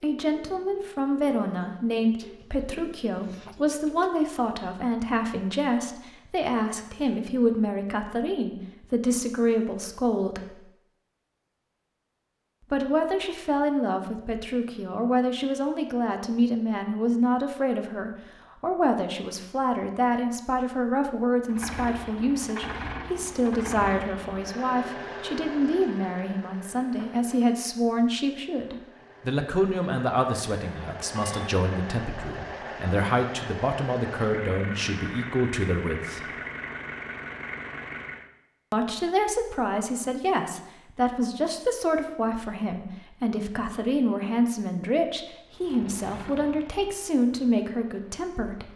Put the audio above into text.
A gentleman from Verona named Petruchio was the one they thought of, and, half in jest, they asked him if he would marry Catherine, the disagreeable scold. But whether she fell in love with Petruchio, or whether she was only glad to meet a man who was not afraid of her, or whether she was flattered that, in spite of her rough words and spiteful usage, he still desired her for his wife, she did indeed marry him on Sunday, as he had sworn she should. The Laconium and the other sweating huts must adjoin the Tepid room, and their height to the bottom of the curved dome should be equal to their width. Much to their surprise, he said yes, that was just the sort of wife for him, and if Catherine were handsome and rich, he himself would undertake soon to make her good-tempered.